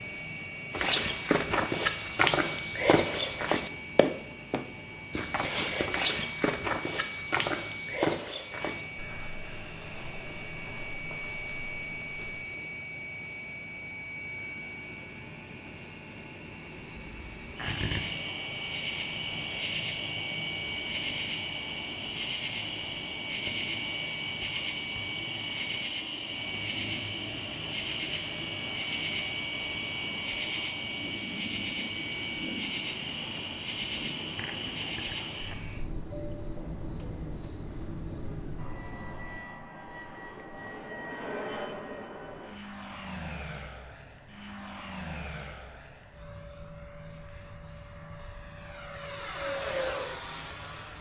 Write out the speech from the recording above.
(no speech)